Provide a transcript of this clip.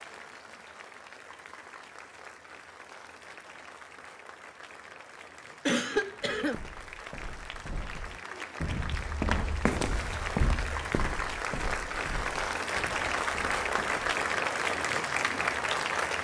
(no speech)